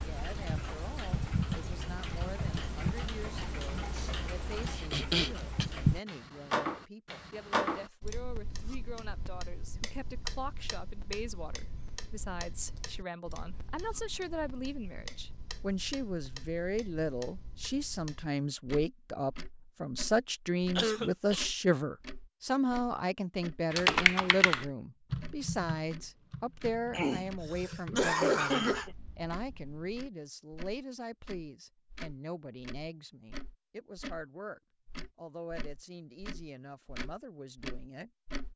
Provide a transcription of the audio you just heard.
Yet, after all, it was not more than 100 years ago that they seemed real to many grown-up people. The other was a deaf widower with 3 grown-up daughters who kept a clock shop in Bayswater. Besides, she rambled on, I'm not so sure that I believe in marriage. When she was very little, she sometimes waked up from such dreams with a shiver. Somehow I can think better in a little room. Besides, up there I am away from everybody, and I can read as late as I please, and nobody nags me. It was hard work, although it had seemed easy enough when Mother was doing it.